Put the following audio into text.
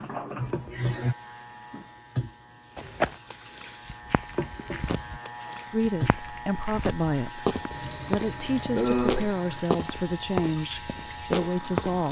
Read it and profit by it. Let it teach us to prepare ourselves for the change that awaits us all.